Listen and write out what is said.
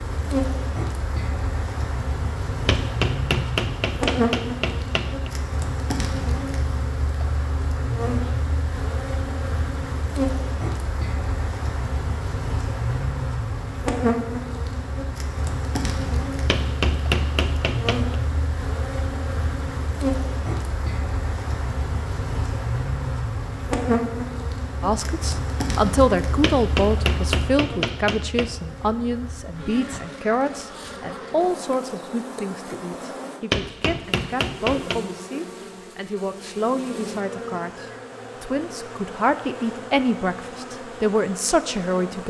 Baskets until their good old boat was filled with cabbages and onions and beets and carrots and all sorts of good things to eat. He put Kit and Kat both on the seat and he walked slowly beside the cart. Twins could hardly eat any breakfast. They were in such a hurry to